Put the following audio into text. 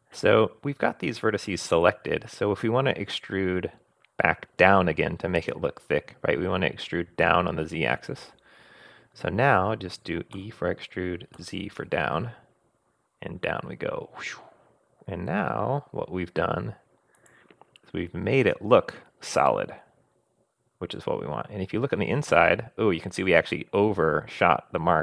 So we've got these vertices selected. So if we want to extrude back down again to make it look thick, right, we want to extrude down on the z-axis. So now just do E for extrude, Z for down, and down we go. And now what we've done is we've made it look solid, which is what we want. And if you look on the inside, oh, you can see we actually overshot the mark.